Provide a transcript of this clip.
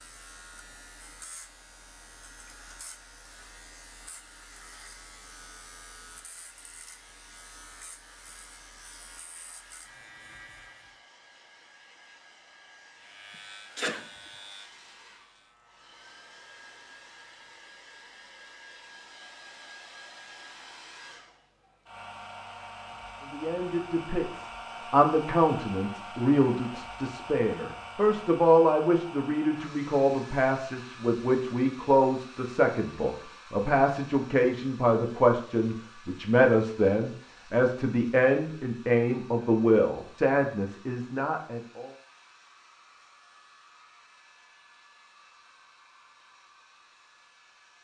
The end it depicts on the countenance real despair. First of all, I wish the reader to recall the passage with which we closed the second book, a passage occasioned by the question which met us then as to the end and aim of the will. Sadness is not at all